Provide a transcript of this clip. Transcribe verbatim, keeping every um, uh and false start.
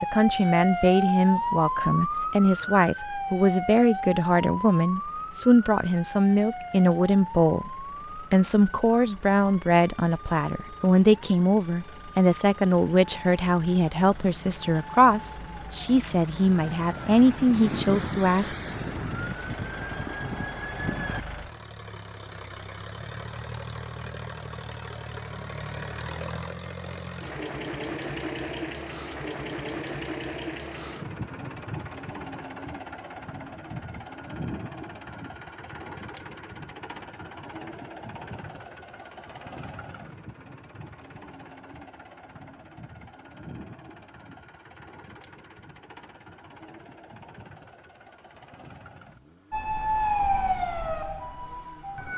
The countryman bade him welcome, and his wife, who was a very good-hearted woman, soon brought him some milk in a wooden bowl, and some coarse brown bread on a platter. But when they came over, and the second old witch heard how he had helped her sister across, she said he might have anything he chose to ask.